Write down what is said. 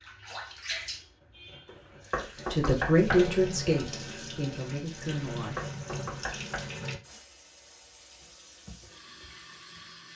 To the great entrance gate came the little Fenelon.